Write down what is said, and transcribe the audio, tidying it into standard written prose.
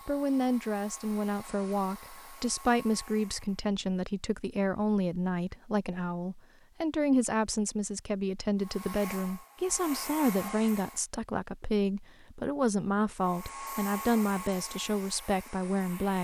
Berwin then dressed and went out for a walk, despite Miss Greaves' contention that he took the air only at night, like an owl, and during his absence Mrs. Kebby attended to the bedroom. "Guess I'm sorry that Vrain got stuck like a pig, but it wasn't my fault, and I've done my best to show respect by wearing black.